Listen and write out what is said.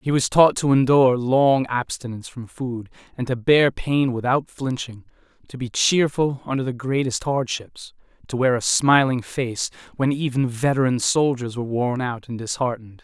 He was taught to endure long abstinence from food and to bear pain without flinching, to be cheerful under the greatest hardships, to wear a smiling face when even veteran soldiers were worn out and disheartened.